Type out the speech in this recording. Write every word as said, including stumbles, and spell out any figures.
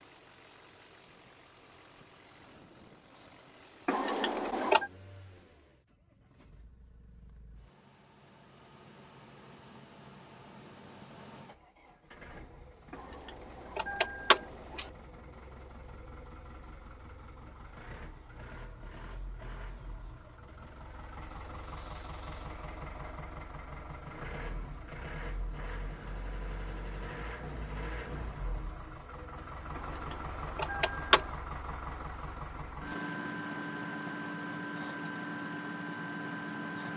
(no speech)